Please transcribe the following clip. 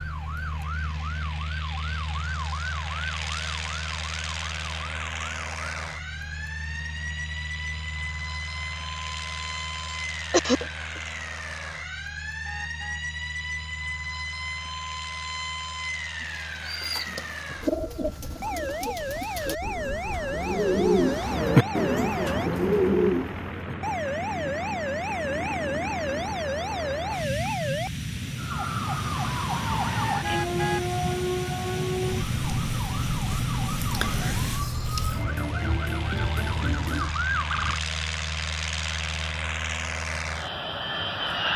(no speech)